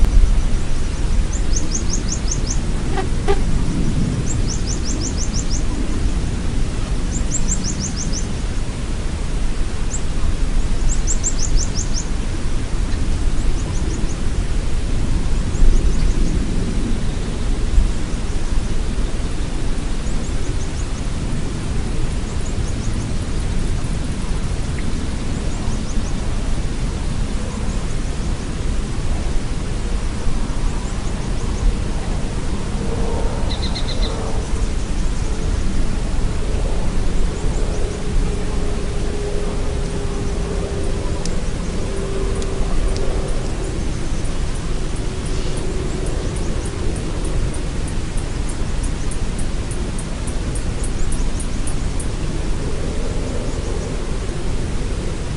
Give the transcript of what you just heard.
(no speech)